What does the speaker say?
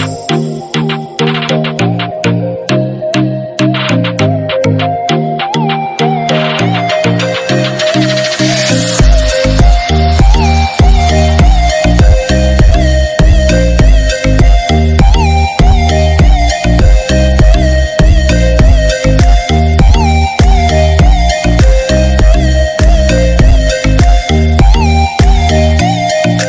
(no speech)